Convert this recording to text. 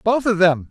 Both of them.